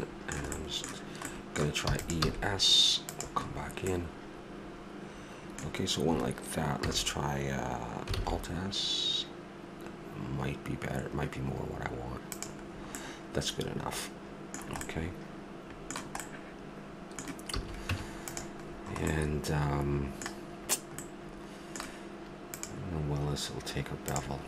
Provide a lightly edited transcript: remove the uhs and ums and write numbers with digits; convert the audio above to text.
and I'm just gonna try E and S. We'll come back in. Okay, so one like that. Let's try Alt S. Might be better. It might be more what I want. That's good enough. Okay. And well, this will take a bevel.